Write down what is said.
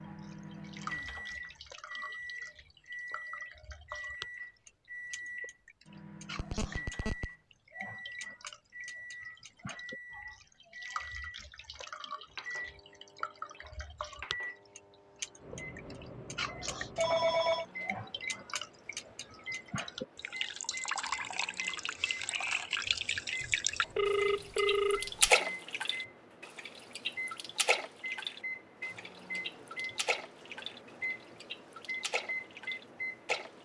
(no speech)